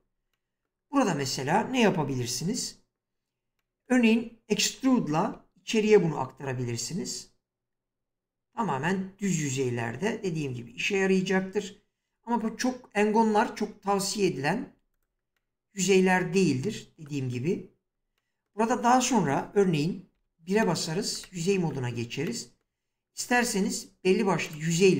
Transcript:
Burada mesela ne yapabilirsiniz? Örneğin extrude'la içeriye bunu aktarabilirsiniz. Tamamen düz yüzeylerde dediğim gibi işe yarayacaktır. Ama bu engonlar çok tavsiye edilen yüzeyler değildir dediğim gibi. Burada daha sonra örneğin 1'e basarız, yüzey moduna geçeriz. İsterseniz belli başlı yüzeyleri